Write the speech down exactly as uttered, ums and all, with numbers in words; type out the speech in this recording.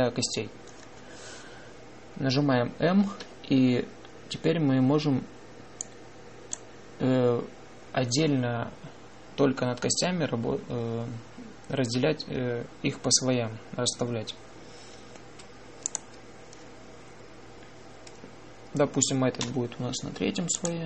костей. Нажимаем М, и теперь мы можем э, отдельно только над костями работ, э, разделять э, их по слоям, расставлять. Допустим, этот будет у нас на третьем слое.